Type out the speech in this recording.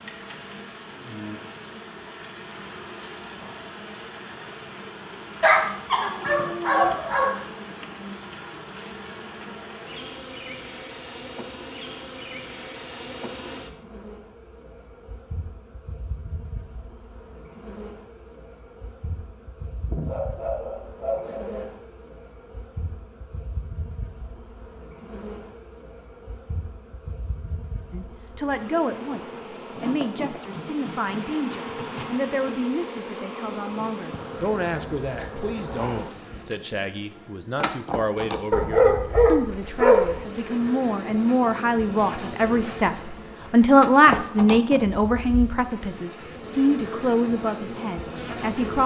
To let go at once, and made gestures signifying danger, and that there would be mischief if they held on longer. Don't ask her that. Please don't, said Shaggy, who was not too far away to overhear them. The feelings of the travelers had become more and more highly wrought at every step, until at last the naked and overhanging precipices seemed to close above his head as he crossed